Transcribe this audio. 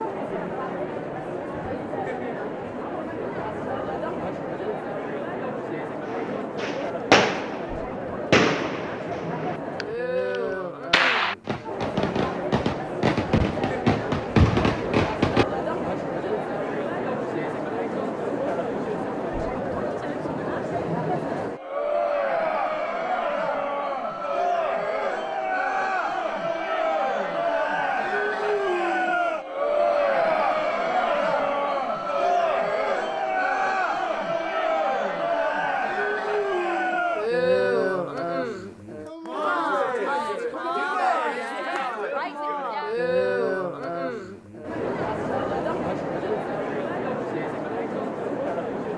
(no speech)